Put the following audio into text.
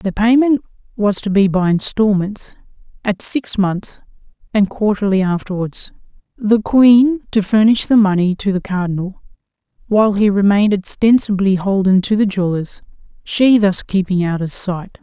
The payment was to be by instalments at 6 months and quarterly afterwards. The Queen to furnish the money to the Cardinal, while he remained ostensibly holden to the jewellers, she thus keeping out of sight.